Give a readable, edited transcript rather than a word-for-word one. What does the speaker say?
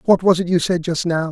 What was it you said just now?